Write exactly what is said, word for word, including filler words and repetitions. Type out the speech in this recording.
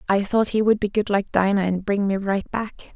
I thought he would be good like Dinah and bring me right back.